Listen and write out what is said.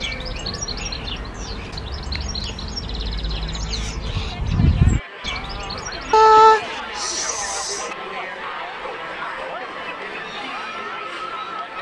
(no speech)